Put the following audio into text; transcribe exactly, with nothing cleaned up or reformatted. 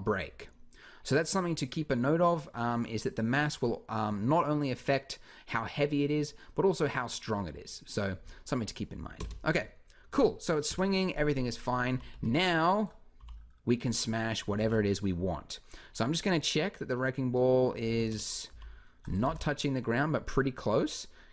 break. So that's something to keep a note of, um, is that the mass will um, not only affect how heavy it is, but also how strong it is. So something to keep in mind. Okay, cool. So it's swinging, everything is fine. Now we can smash whatever it is we want. So I'm just gonna check that the wrecking ball is not touching the ground, but pretty close.